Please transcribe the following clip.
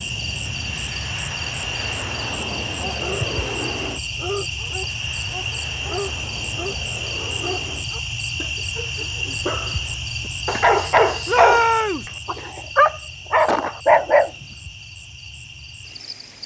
(no speech)